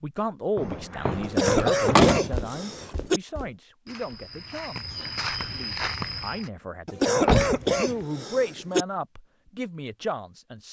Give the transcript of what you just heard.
We can't all be Stanleys and Gherkins, said I. Besides, we don't get the chance. At least, I never had the chance. You who brace men up, give me a chance, and